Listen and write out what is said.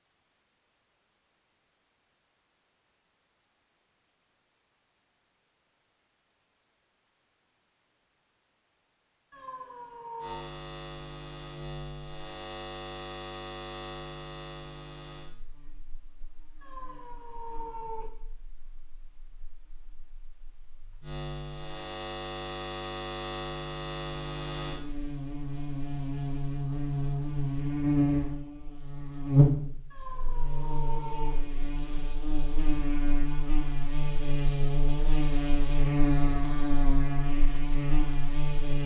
(no speech)